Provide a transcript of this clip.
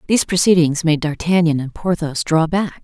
These proceedings made D'Artagnan and Porthos draw back.